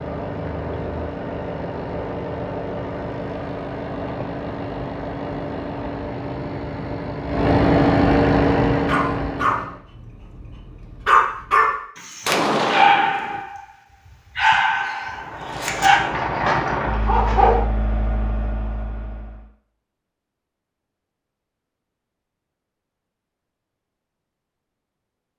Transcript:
(no speech)